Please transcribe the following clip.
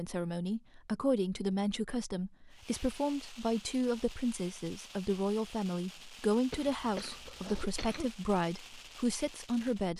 ceremony, according to the Manchu custom, is performed by 2 of the princesses of the royal family going to the house of the prospective bride, who sits on her bed